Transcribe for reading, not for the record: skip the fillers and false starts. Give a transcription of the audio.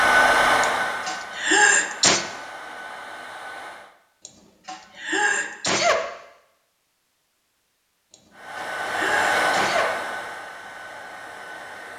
(no speech)